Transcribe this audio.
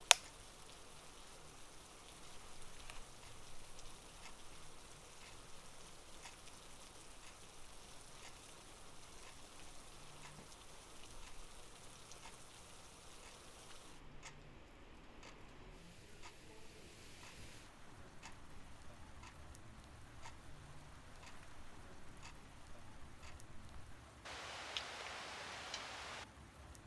(no speech)